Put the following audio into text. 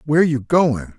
Where you going?